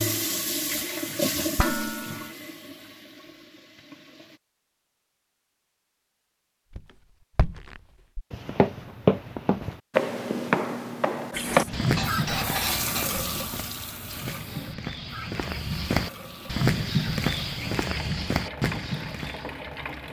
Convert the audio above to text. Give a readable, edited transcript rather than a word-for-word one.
(no speech)